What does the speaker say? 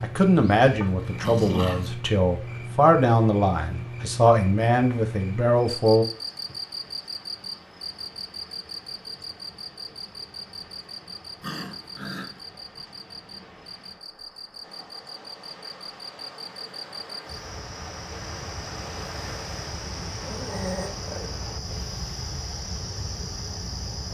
I couldn't imagine what the trouble was till, far down the line, I saw a man with a barrel full